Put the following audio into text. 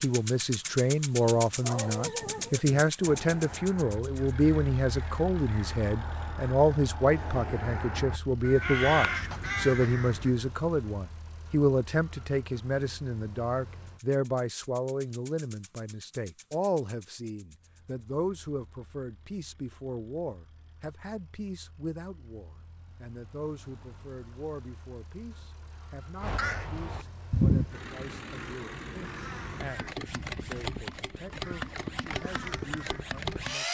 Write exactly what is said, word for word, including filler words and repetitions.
He will miss his train more often than not. If he has to attend a funeral, it will be when he has a cold in his head, and all his white pocket handkerchiefs will be at the wash, so that he must use a colored one. He will attempt to take his medicine in the dark, thereby swallowing the liniment by mistake. All have seen that those who have preferred peace before war have had peace without war, and that those who preferred war before peace have not had peace but at the price of ruin. And if she prefers to protect her, she has her reason for